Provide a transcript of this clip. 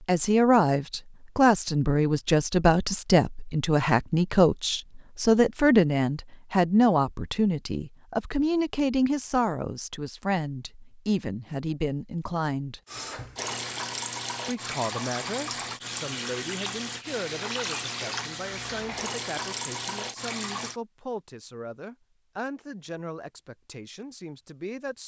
As he arrived, Glastonbury was just about to step into a hackney coach, so that Ferdinand had no opportunity of communicating his sorrows to his friend, even had he been inclined. Recall the matter. Some lady had been cured of a nervous affection by a scientific application of some musical poultice or other, and the general expectation seems to be that